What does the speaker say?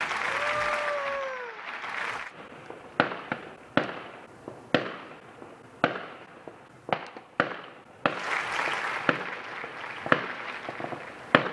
(no speech)